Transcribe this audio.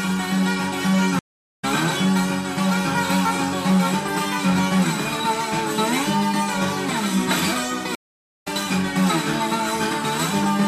(no speech)